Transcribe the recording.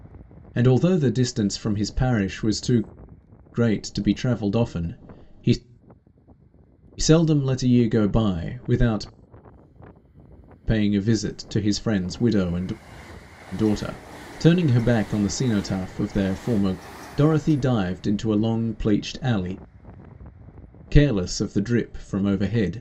and although the distance from his parish was too great to be travelled often, he seldom let a year go by without paying a visit to his friend's widow and daughter. Turning her back on the cenotaph of their former, Dorothy dived into a long pleached alley, careless of the drip from overhead.